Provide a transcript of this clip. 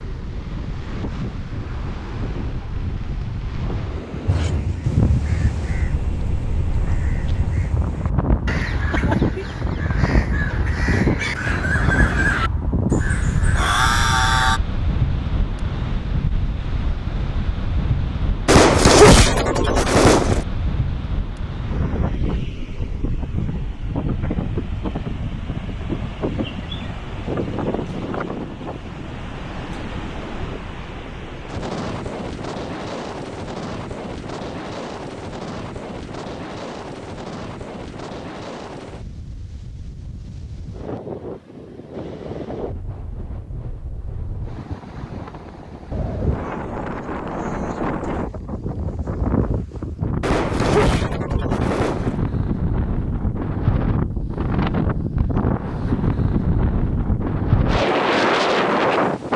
(no speech)